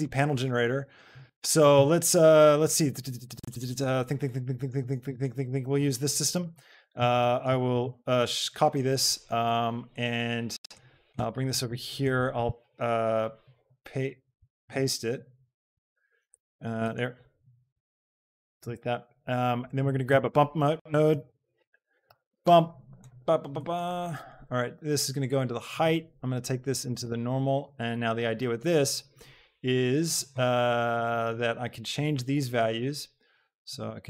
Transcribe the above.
panel generator. So let's see. Think. We'll use this system. I will copy this and I'll bring this over here. I'll paste it there. Like that. And then we're going to grab a bump node. Bump. All right, this is going to go into the height. I'm going to take this into the normal. And now the idea with this is that I can change these values. So I